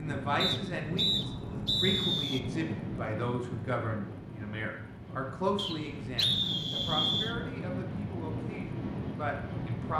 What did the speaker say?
The vices and weaknesses frequently exhibited by those who govern in America are closely examined. The prosperity of the people occasioned, but in